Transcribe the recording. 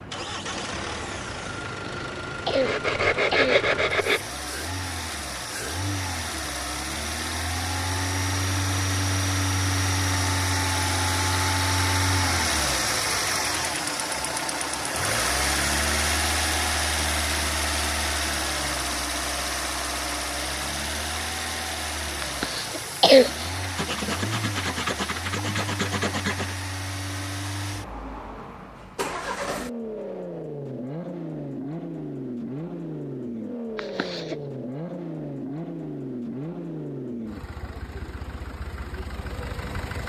(no speech)